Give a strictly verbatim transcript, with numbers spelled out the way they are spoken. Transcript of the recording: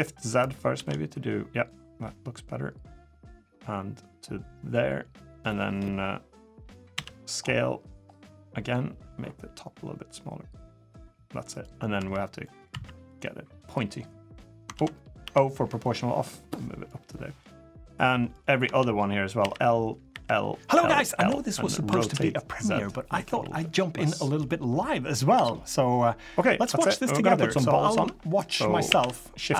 shift Z first maybe to do, yeah, that looks better. And to there, and then uh, scale again, make the top a little bit smaller. That's it. And then we have to get it pointy. Oh, oh, for proportional off, move it up to there. And every other one here as well, L, L, Hello L, guys, L, I know this was supposed to be a premiere, Z, but I thought I'd jump in a little bit live as well. So uh, okay, let's watch it. this We're together. Put some so balls I'll on. watch so myself shift